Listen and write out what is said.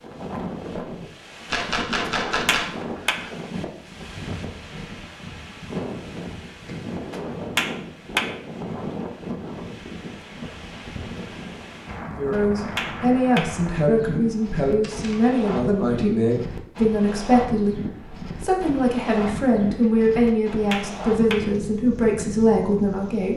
Peleas and Hercules and Peleus and many another mighty men, being unexpectedly. Something like a heavy friend whom we have amiably asked for visitors and who breaks his leg within our gate.